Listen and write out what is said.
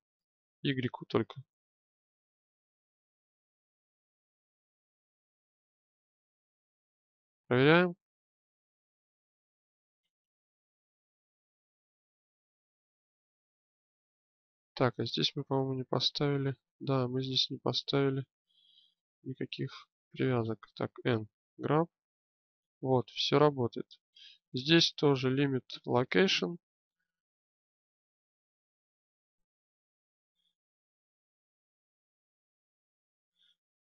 Y только. Проверяем. Так, а здесь мы, по-моему, не поставили. Да, мы здесь не поставили никаких привязок. Так, N. Grab. Вот, все работает. Здесь тоже limit location.